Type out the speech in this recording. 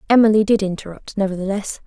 Emily did interrupt, nevertheless.